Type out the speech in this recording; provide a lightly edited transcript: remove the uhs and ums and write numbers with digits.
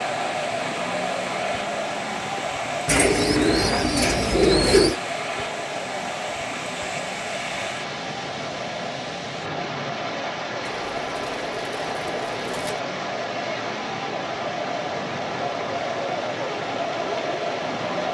(no speech)